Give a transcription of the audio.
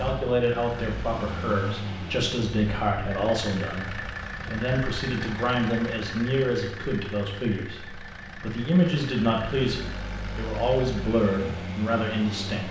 calculated out their proper curves, just as Descartes had also done, and then proceeded to grind them as near as it could to those figures. But the images did not please him. They were always blurred and rather indistinct.